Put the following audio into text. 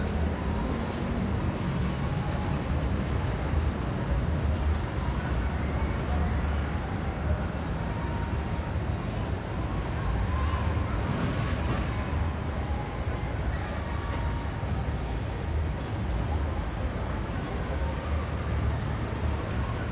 (no speech)